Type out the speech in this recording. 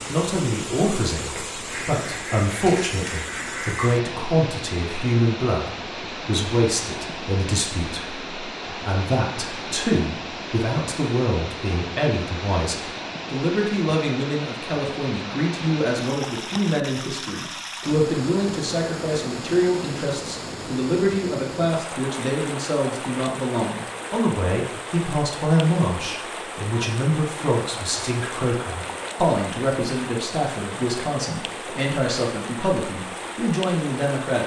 Not only the author's ink, but, unfortunately, a great quantity of human blood was wasted in the dispute, and that, too, without the world being any the wiser. The liberty-loving women of California greet you as one of the few men in history who have been willing to sacrifice material interests for the liberty of a class to which they themselves do not belong. On the way, he passed by a marsh in which a number of frogs were sitting croaking. Calling to Representative Stafford of Wisconsin, anti-suffrage Republican, who joined in the Democrat